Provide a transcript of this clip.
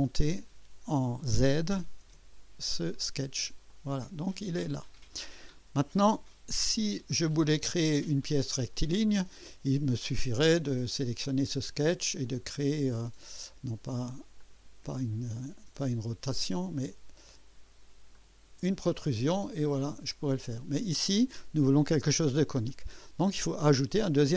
monter en Z ce sketch. Voilà, donc il est là. Maintenant, si je voulais créer une pièce rectiligne, il me suffirait de sélectionner ce sketch et de créer, non pas une rotation, mais une protrusion, et voilà, je pourrais le faire. Mais ici, nous voulons quelque chose de conique. Donc il faut ajouter un deuxième